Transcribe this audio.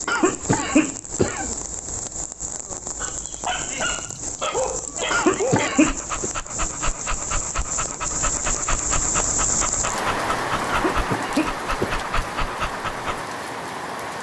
(no speech)